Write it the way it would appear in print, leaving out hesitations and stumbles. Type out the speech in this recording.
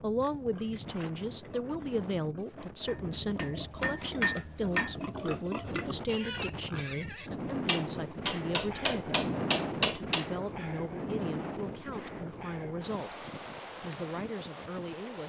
Along with these changes, there will be available at certain centers collections of films equivalent to the Standard Dictionary and the Encyclopedia Britannica. The effort to develop a noble idiom will count in the final result. As the writers of early English